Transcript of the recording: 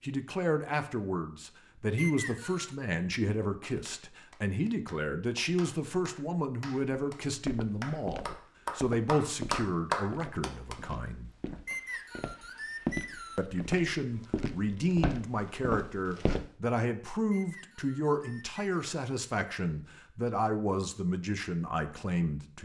He declared afterwards that he was the first man she had ever kissed, and he declared that she was the first woman who had ever kissed him in the mall. So they both secured a record of a kind. Reputation redeemed my character, that I had proved to your entire satisfaction that I was the magician I claimed to